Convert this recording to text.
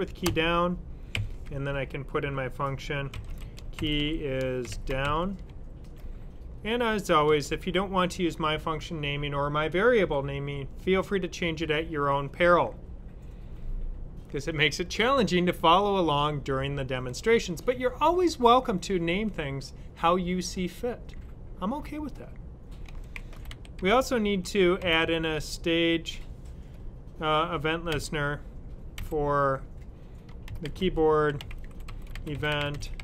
with key down, and then I can put in my function key is down. And as always, if you don't want to use my function naming or my variable naming, feel free to change it at your own peril, because it makes it challenging to follow along during the demonstrations. But you're always welcome to name things how you see fit. I'm okay with that. We also need to add in a stage event listener for the keyboard event